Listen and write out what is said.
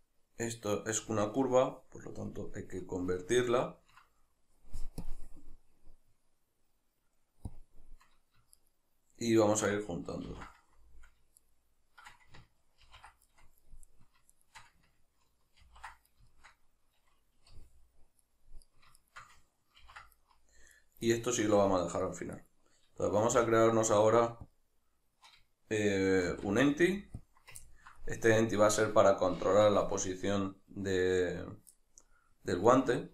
Esto es una curva, por lo tanto hay que convertirla. Y vamos a ir juntando. Y esto sí lo vamos a dejar al final. Entonces vamos a crearnos ahora un empty. Este empty va a ser para controlar la posición del guante.